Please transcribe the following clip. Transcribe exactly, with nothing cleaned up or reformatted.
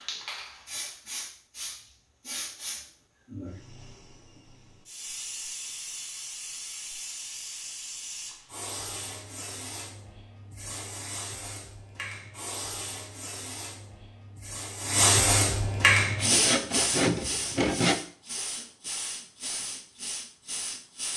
(no speech)